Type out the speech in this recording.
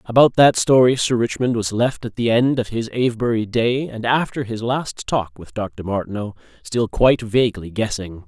About that story, Sir Richmond was left at the end of his Avebury day, and after his last talk with Dr. Martineau, still quite vaguely guessing.